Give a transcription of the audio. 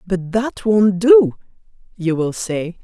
"But that won't do," you will say.